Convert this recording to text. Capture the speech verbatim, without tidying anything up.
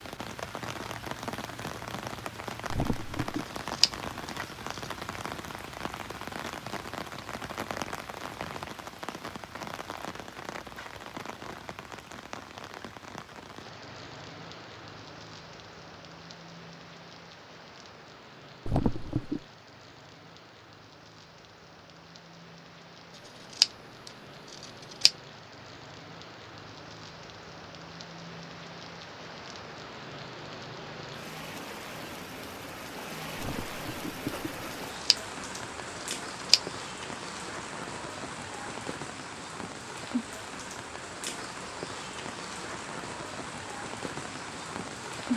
(no speech)